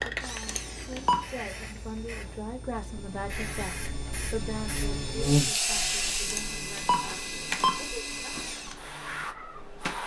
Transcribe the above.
Said a bundle of dry grass on the badger's back. The badger was